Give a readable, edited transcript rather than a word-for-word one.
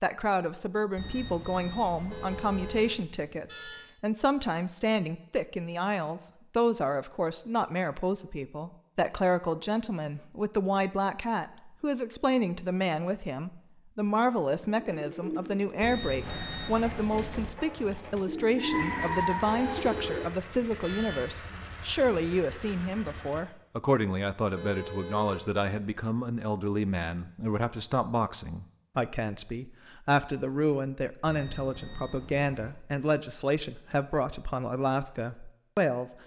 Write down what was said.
that crowd of suburban people going home on commutation tickets, and sometimes standing thick in the aisles. Those are, of course, not Mariposa people. That clerical gentleman with the wide black hat, who is explaining to the man with him the marvelous mechanism of the new air brake, one of the most conspicuous illustrations of the divine structure of the physical universe. Surely you have seen him before. Accordingly, I thought it better to acknowledge that I had become an elderly man and would have to stop boxing. I can't be. After the ruin their unintelligent propaganda and legislation have brought upon Alaska. Whales